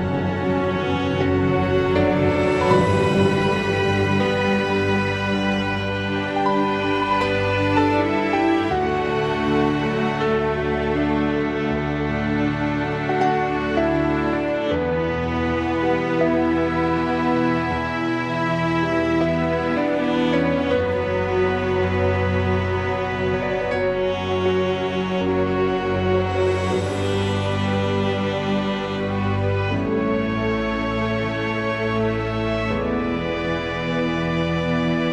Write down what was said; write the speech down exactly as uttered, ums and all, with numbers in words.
(no speech)